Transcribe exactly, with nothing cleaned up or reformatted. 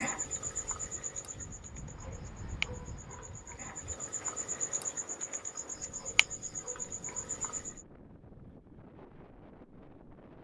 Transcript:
(no speech)